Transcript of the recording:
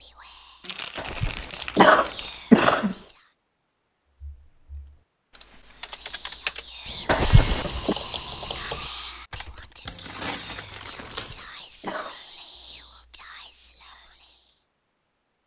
(no speech)